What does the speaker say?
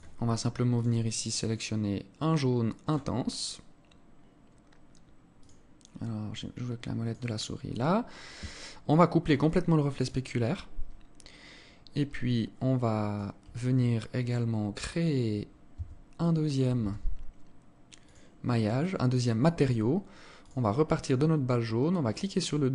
On va simplement venir ici sélectionner un jaune intense. Alors, je joue avec la molette de la souris là. On va coupler complètement le reflet spéculaire. Et puis, on va venir également créer un deuxième maillage, un deuxième matériau. On va repartir de notre balle jaune. On va cliquer sur le